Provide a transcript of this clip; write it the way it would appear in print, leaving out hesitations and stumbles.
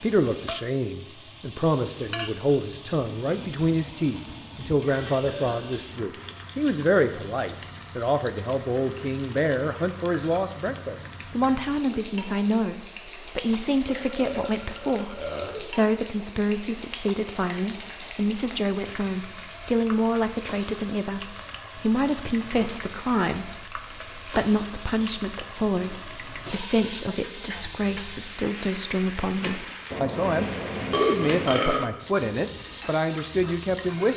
Peter looked ashamed and promised that he would hold his tongue right between his teeth until Grandfather Frog was through. He was very polite, but offered to help Old King Bear hunt for his lost breakfast. The Montana business I know, but you seem to forget what went before. So the conspiracy succeeded finally, and Mrs. Joe went home, feeling more like a traitor than ever. He might have confessed the crime, but not the punishment that followed. The sense of its disgrace was still so strong upon him. I saw him. Excuse me if I put my foot in it, but I understood you kept him with